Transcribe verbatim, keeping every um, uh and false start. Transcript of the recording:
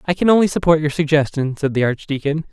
"I can only support your suggestion," said the Archdeacon.